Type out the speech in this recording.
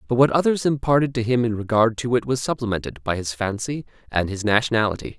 but what others imparted to him in regard to it was supplemented by his fancy and his nationality.